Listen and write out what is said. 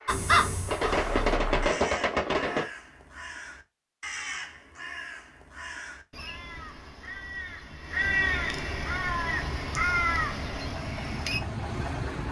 (no speech)